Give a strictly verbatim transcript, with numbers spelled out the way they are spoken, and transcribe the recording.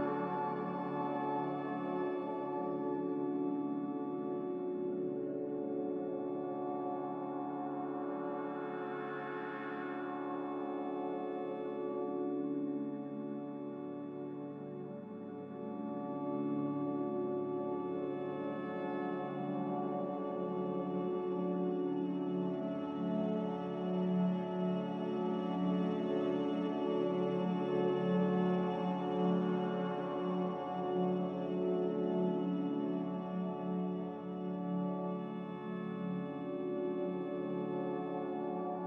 (no speech)